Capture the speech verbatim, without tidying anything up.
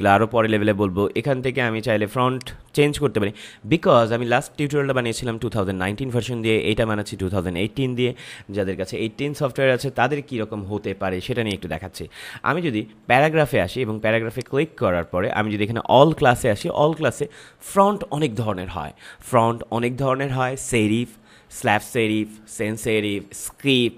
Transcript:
আরও পরে লেভেলে বলবো। এখান থেকে আমি চাইলে ফ্রন্ট চেঞ্জ করতে পারি, বিকজ আমি লাস্ট টিউটোরিয়ালটা বানিয়েছিলাম টু থাউজেন্ড নাইনটিন ভার্সন দিয়ে, এইটা বানাচ্ছি টু থাউজেন্ড এইটিন দিয়ে। যাদের কাছে এইটিন সফটওয়্যার আছে তাদের কীরকম হতে পারে সেটা নিয়ে একটু দেখাচ্ছি। আমি যদি প্যারাগ্রাফে আসি এবং প্যারাগ্রাফে ক্লিক করার পরে আমি যদি এখানে অল ক্লাসে আসি, অল ক্লাসে ফ্রন্ট অনেক ধরনের হয়, ফ্রন্ট অনেক ধরনের হয়, serif, slab serif, sense serif, script,